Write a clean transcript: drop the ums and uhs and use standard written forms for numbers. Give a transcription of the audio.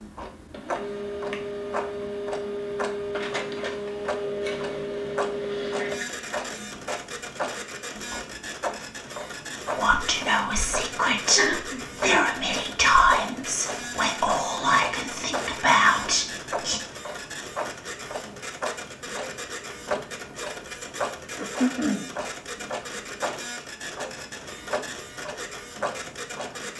Want to know a secret? There are many times when all I can think about is